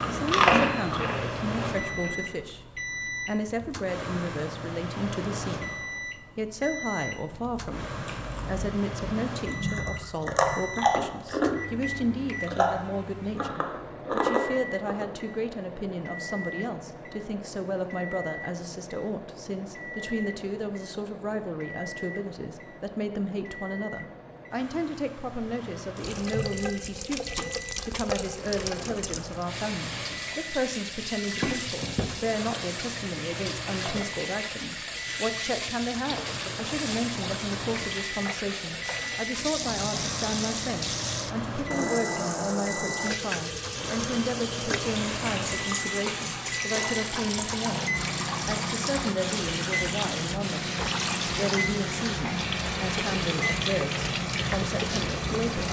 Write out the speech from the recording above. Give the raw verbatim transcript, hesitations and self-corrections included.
Salmon is accounted a king of freshwater fish, and is ever bred in rivers relating to the sea, yet so high or far from it as admits of no tincture of salt or brackishness. He wished indeed that he had more good nature, but she feared that I had too great an opinion of somebody else to think so well of my brother as a sister ought, since, between the two there was a sort of rivalry as to abilities, that made them hate one another. I intend to take proper notice of the ignoble means he stoops to, to come at his early intelligence of our family. If persons pretending to principle bear not their testimony against unprincipled actions, what check can they have? I should have mentioned that in the course of this conversation I besought my aunt to stand my friend, and to put in a word for me on my approaching trial, and to endeavour to procure me time for consideration, if I could obtain nothing else, as 'tis certain there be in the river Wye in Monmouthshire, where they do in season, as Campbell observes, from September to April.